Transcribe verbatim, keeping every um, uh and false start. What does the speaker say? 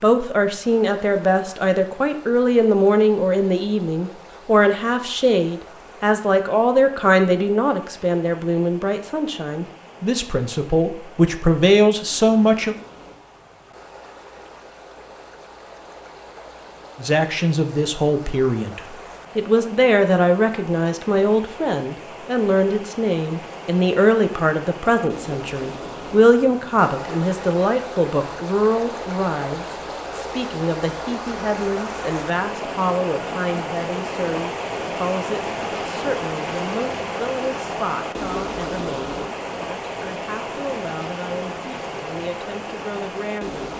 Both are seen at their best either quite early in the morning or in the evening, or in half shade, as like all their kind they do not expand their bloom in bright sunshine. This principle, which prevails so much of the actions of this whole period. It was there that I recognized my old friend, and learned its name. In the early part of the present century, William Cobbett, in his delightful book Rural Rides, speaking of the heathy headlands and vast hollow of Hindhead in Surrey, calls it certainly the most villainous spot God ever made. But I have to allow that I am beaten in the attempt to grow the grandeur